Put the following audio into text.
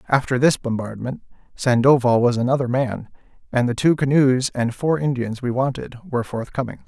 After this bombardment, Sandoval was another man, and the 2 canoes and 4 Indians we wanted were forthcoming.